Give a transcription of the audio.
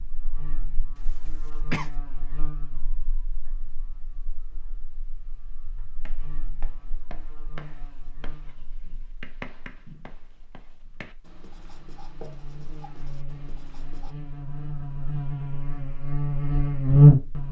(no speech)